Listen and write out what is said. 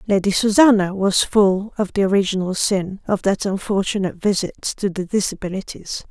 Lady Susanna was full of the original sin of that unfortunate visit to the Disabilities.